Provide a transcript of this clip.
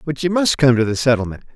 But you must come to the settlement.